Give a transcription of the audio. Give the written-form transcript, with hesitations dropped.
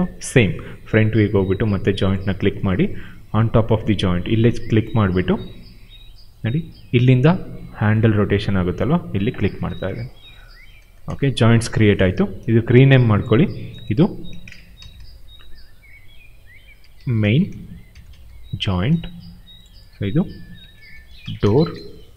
Same front ವ್ಯೂಗೆ ಹೋಗ್ಬಿಟ್ಟು ಮತ್ತೆ ಜಾಯಿಂಟ್ನ click ಮಾಡಿ on top of the joint ಇಲ್ಲೇ ಕ್ಲಿಕ್ ಮಾಡಿಬಿಟ್ಟು ನೋಡಿ ಇಲ್ಲಿಂದ ಹ್ಯಾಂಡಲ್ ರೊಟೇಷನ್ ಆಗುತ್ತಲ್ವ ಇಲ್ಲಿ ಕ್ಲಿಕ್ ಮಾಡ್ತಾ ಇದ್ದೀನಿ. ಓಕೆ, ಜಾಯಿಂಟ್ಸ್ ಕ್ರಿಯೇಟ್ ಆಯಿತು. ಇದಕ್ಕೆ ರೀನೇಮ್ ಮಾಡ್ಕೊಳ್ಳಿ. ಇದು ಮೇನ್ ಜಾಯಿಂಟ್, ಸೊ ಇದು ಡೋರ್